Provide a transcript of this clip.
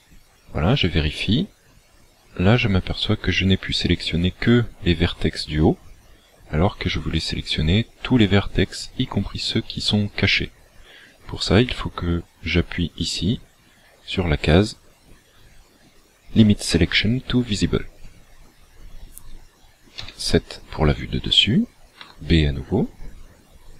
Voilà, je vérifie. Là, je m'aperçois que je n'ai pu sélectionner que les vertex du haut, alors que je voulais sélectionner tous les vertex, y compris ceux qui sont cachés. Pour ça, il faut que j'appuie ici, sur la case Limit Selection to Visible. 7 pour la vue de dessus, B à nouveau,